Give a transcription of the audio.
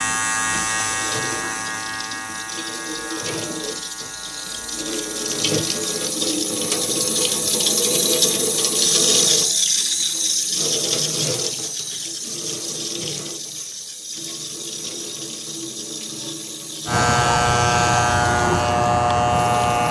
(no speech)